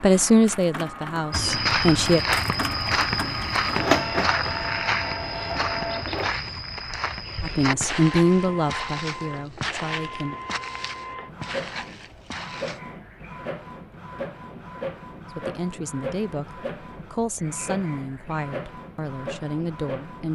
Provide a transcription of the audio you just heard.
But as soon as they had left the house, and she had... happiness and being beloved by her hero, Charlie Kimball. With the entries in the daybook, Coulson suddenly inquired, parlor shutting the door and